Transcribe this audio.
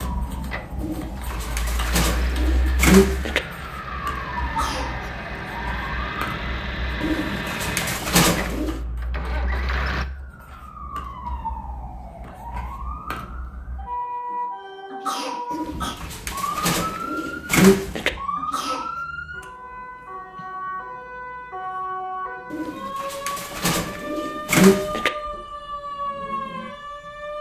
(no speech)